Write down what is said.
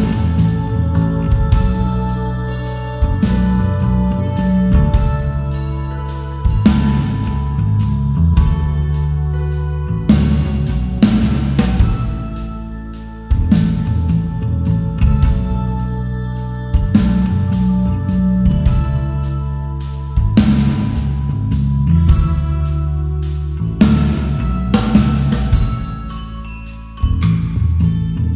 (no speech)